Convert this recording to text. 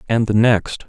and the next.